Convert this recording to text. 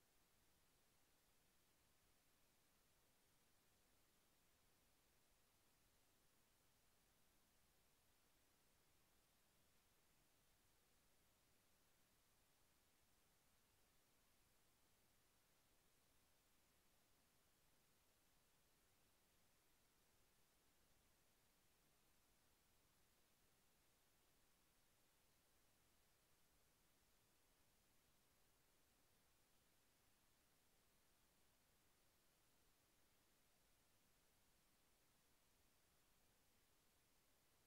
(no speech)